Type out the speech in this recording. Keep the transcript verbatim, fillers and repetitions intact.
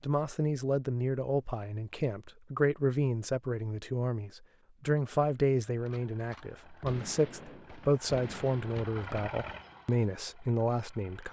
Demosthenes led them near to Olpae and encamped, a great ravine separating the two armies. During five days they remained inactive. On the sixth, both sides formed an order of battle. Manus, in the last named